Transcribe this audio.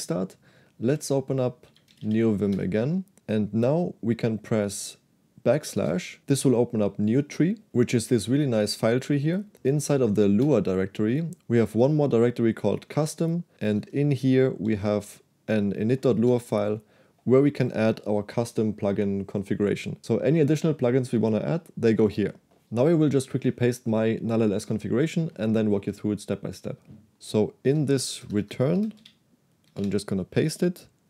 start. Let's open up NeoVim again. And now we can press \. This will open up new tree, which is this really nice file tree here. Inside of the Lua directory, we have one more directory called custom. And in here we have an init.lua file where we can add our custom plugin configuration. So any additional plugins we want to add, they go here. Now I will just quickly paste my null.ls configuration and then walk you through it step by step. So in this return, I'm just going to paste it.